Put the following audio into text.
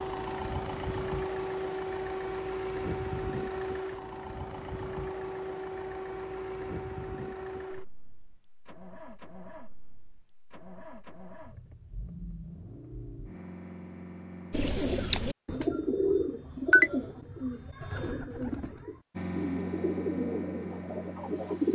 (no speech)